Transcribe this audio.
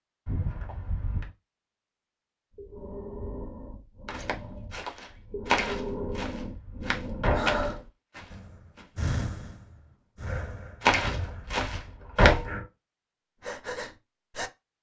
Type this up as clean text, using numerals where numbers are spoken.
(no speech)